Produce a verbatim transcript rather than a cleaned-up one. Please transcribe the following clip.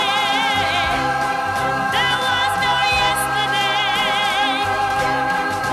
(no speech)